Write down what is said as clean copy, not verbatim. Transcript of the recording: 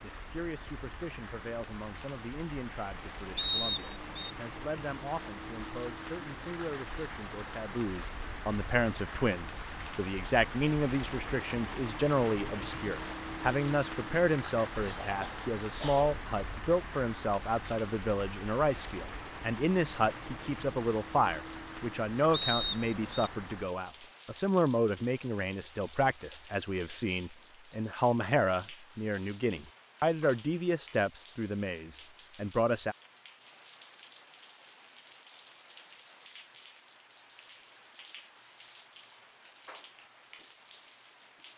This curious superstition prevails among some of the Indian tribes of British Columbia, and has led them often to impose certain singular restrictions or taboos on the parents of twins, though the exact meaning of these restrictions is generally obscure. Having thus prepared himself for his task, he has a small hut built for himself outside of the village in a rice field, and in this hut he keeps up a little fire, which on no account may be suffered to go out. A similar mode of making rain is still practiced, as we have seen, in Halmahera, near New Guinea. We guided our devious steps through the maze, and brought us out.